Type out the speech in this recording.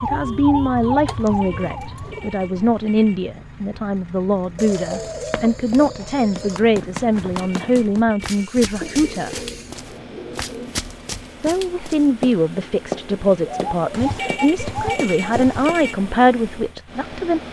It has been my lifelong regret that I was not in India in the time of the Lord Buddha, and could not attend the great assembly on the holy mountain Grivakuta. Though within view of the Fixed Deposits Department, Mr. Gregory had an eye compared with which that of an